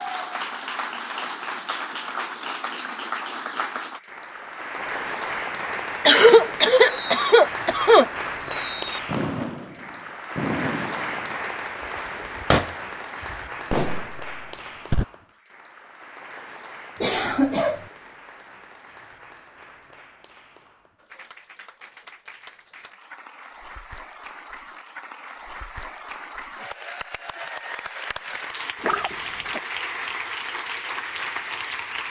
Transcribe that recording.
(no speech)